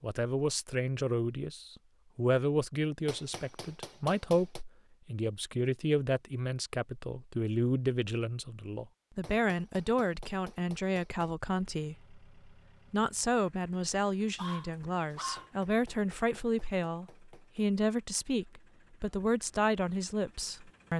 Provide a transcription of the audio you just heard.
Whatever was strange or odious, whoever was guilty or suspected, might hope, in the obscurity of that immense capital, to elude the vigilance of the law. The Baron adored Count Andrea Cavalcanti. Not so Mademoiselle Eugenie Danglars. Albert turned frightfully pale. He endeavored to speak, but the words died on his lips.